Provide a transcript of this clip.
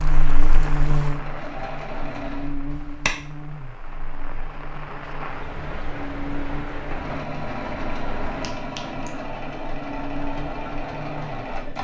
(no speech)